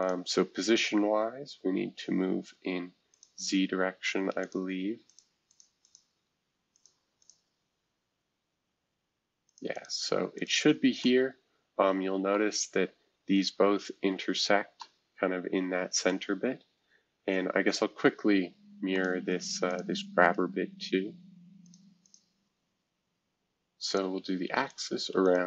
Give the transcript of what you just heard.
So position-wise, we need to move in Z direction, I believe. Yeah, so it should be here. You'll notice that these both intersect kind of in that center bit. And I guess I'll quickly mirror this, this grabber bit too. So we'll do the axis around